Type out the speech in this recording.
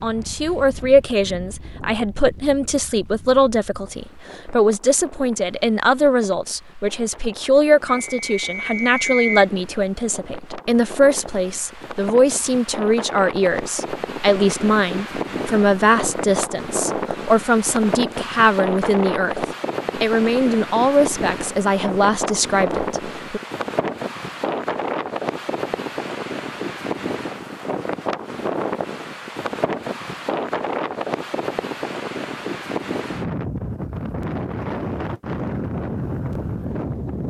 On 2 or 3 occasions, I had put him to sleep with little difficulty, but was disappointed in other results which his peculiar constitution had naturally led me to anticipate. In the first place, the voice seemed to reach our ears, at least mine, from a vast distance, or from some deep cavern within the earth. It remained in all respects as I have last described it.